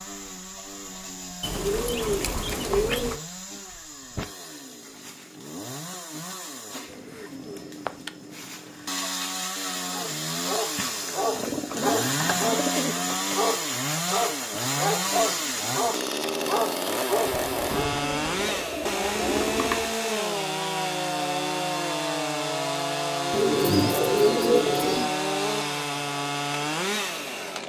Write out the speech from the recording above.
(no speech)